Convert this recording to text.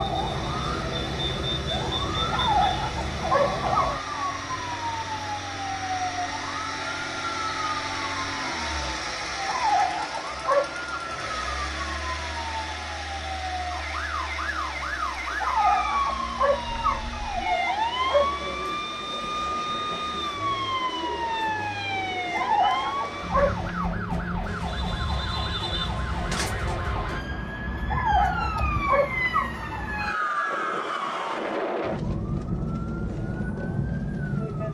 (no speech)